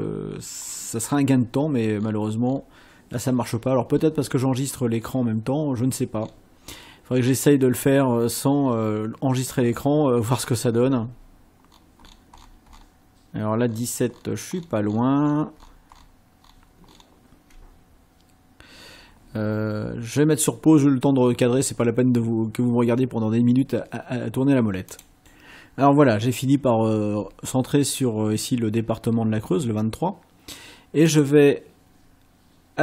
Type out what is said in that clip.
ça serait un gain de temps, mais malheureusement là ça ne marche pas. Alors peut-être parce que j'enregistre l'écran en même temps, je ne sais pas. Il faudrait que j'essaye de le faire sans enregistrer l'écran, voir ce que ça donne. Alors là 17, je suis pas loin. Je vais mettre sur pause le temps de recadrer, c'est pas la peine que vous me regardiez pendant des minutes à tourner la molette. Alors voilà, j'ai fini par centrer sur ici le département de la Creuse, le 23, et je vais